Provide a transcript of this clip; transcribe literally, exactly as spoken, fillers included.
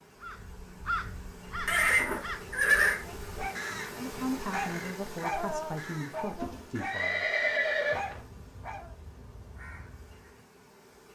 On the front half measures a four press spiking foot. D five.